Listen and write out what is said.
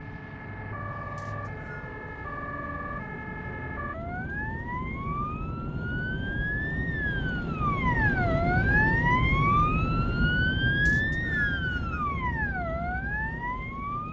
(no speech)